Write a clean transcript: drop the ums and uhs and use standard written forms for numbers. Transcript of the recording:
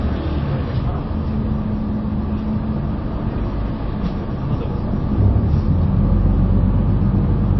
(no speech)